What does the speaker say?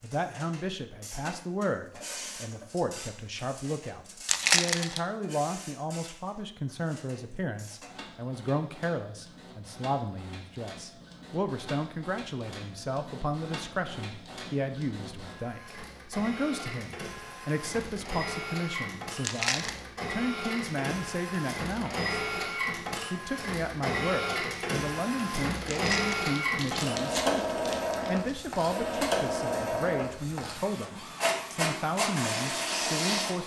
With that hound bishop had passed the word, and the fort kept a sharp lookout. He had entirely lost the almost foppish concern for his appearance, and was grown careless and slovenly in his dress. Wolverstone congratulated himself upon the discretion he had used with Dyke. So I goes to him, and accept this poxy commission, says I, turn king's man and save your neck and ours. He took me at my word, and the London king gave me the king's commission on his state. And Bishop all but tricked himself with rage when he was told of 10,000 men to reinforce